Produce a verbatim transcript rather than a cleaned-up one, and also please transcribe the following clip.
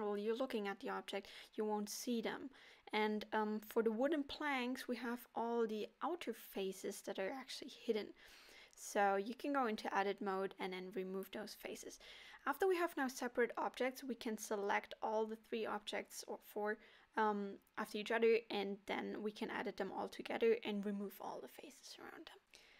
you're looking at the object, you won't see them. And um, for the wooden planks, we have all the outer faces that are actually hidden. So you can go into edit mode and then remove those faces. After we have now separate objects, we can select all the three objects or four um, after each other, and then we can edit them all together and remove all the faces around them.